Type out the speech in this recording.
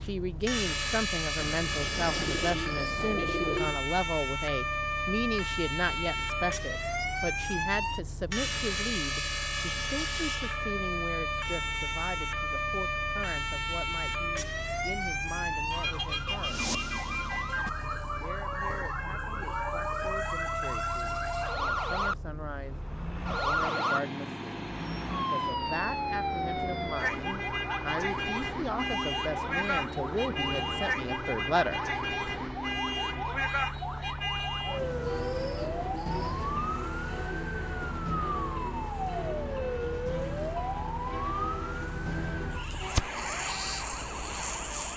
She regained something of her mental self-possession as soon as she was on a level with a meaning she had not yet inspected, but she had to submit to his lead, distinctly perceiving where its drift divided to the forked currents of what might be in his mind and what was in hers. There appeared happy as blackbirds in a cherry tree, in a summer sunrise, or in a garden asleep. Because of that apprehension of mine, I refused the office of best man till Willoughby had sent me a third letter.